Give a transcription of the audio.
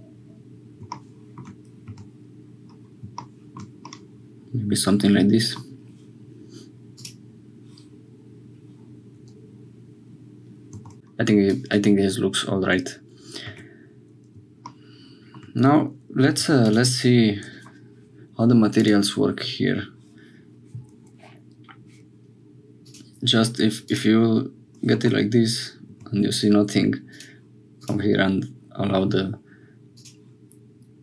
Maybe something like this. I think this looks all right. Now let's see how the materials work here. Just if you get it like this and you see nothing, come here and allow the